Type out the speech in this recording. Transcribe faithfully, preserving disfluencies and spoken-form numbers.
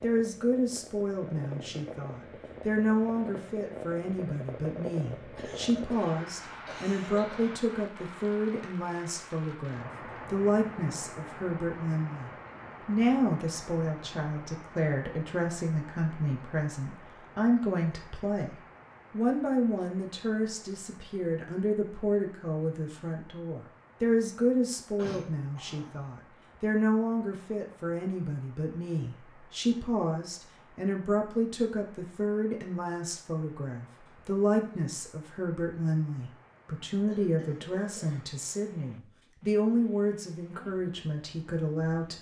They're as good as spoiled now, she thought. They're no longer fit for anybody but me. She paused and abruptly took up the third and last photograph, the likeness of Herbert Linley. Now, the spoiled child declared, addressing the company present, I'm going to play. One by one, the tourists disappeared under the portico of the front door. They're as good as spoiled now, she thought. They're no longer fit for anybody but me. She paused and abruptly took up the third and last photograph, the likeness of Herbert Linley. Opportunity of addressing to Sidney the only words of encouragement he could allow to